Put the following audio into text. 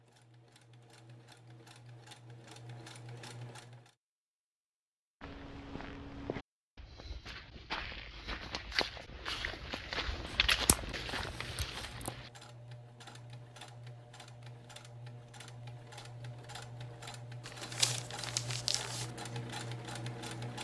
(no speech)